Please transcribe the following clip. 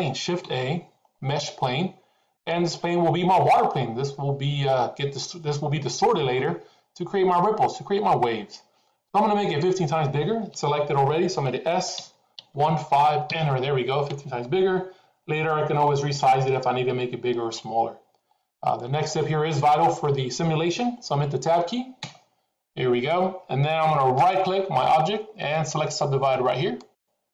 Shift-A, mesh plane, and this plane will be my water plane. This will be this will be distorted later to create my ripples, to create my waves. So I'm going to make it 15 times bigger. It's selected already, so I'm going to S15 enter. There we go, 15 times bigger. Later I can always resize it if I need to make it bigger or smaller. The next step here is vital for the simulation, so I'm at the tab key. Here we go, and then I'm going to right click my object and select subdivide right here.